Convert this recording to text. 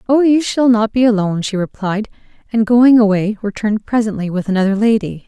"Oh, you shall not be alone," she replied, and going away, returned presently with another lady.